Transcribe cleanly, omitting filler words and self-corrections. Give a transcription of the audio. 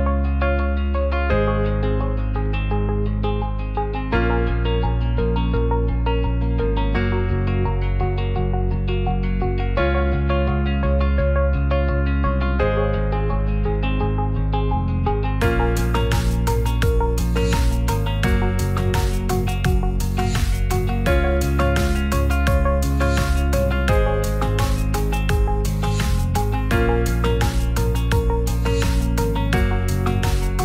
(no speech)